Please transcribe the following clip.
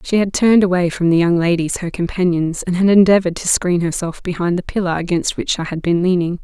She had turned away from the young ladies, her companions, and had endeavoured to screen herself behind the pillar against which I had been leaning.